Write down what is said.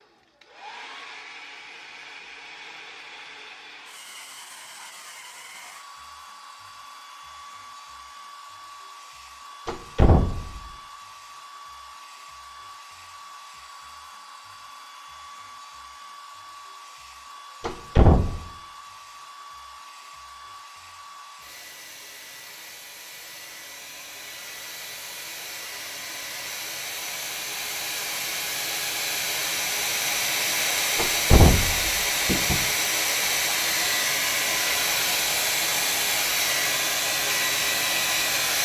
(no speech)